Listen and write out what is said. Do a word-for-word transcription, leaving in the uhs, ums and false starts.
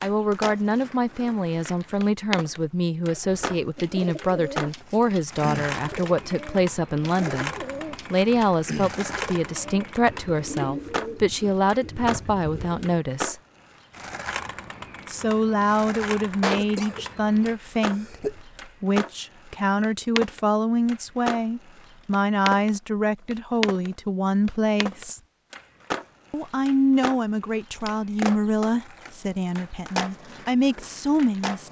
I will regard none of my family as on friendly terms with me who associate with the Dean of Brotherton, or his daughter, after what took place up in London." Lady Alice felt this to be a distinct threat to herself, but she allowed it to pass by without notice. So loud it would have made each thunder faint, which, counter to it following its way, mine eyes directed wholly to one place. "Oh, I know I'm a great trial to you, Marilla," said Anne repentantly. "I make so many mistakes.